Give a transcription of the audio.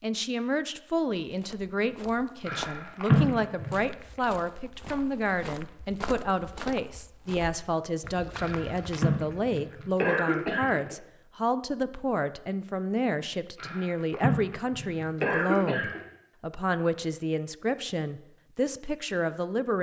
and she emerged fully into the great warm kitchen, looking like a bright flower picked from the garden and put out of place. The asphalt is dug from the edges of the lake, loaded on carts, hauled to the port, and from there shipped to nearly every country on the globe, upon which is the inscription, "This picture of the liberator